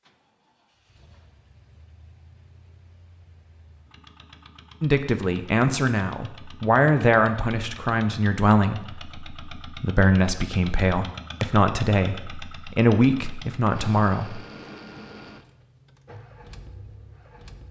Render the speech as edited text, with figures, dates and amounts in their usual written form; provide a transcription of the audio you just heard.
Vindictively, answer now. Why are there unpunished crimes in your dwelling? The Baroness became pale. If not today, in a week, if not tomorrow.